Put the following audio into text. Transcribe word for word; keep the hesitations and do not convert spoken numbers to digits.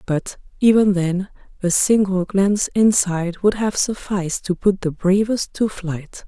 But, even then, a single glance inside would have sufficed to put the bravest to flight.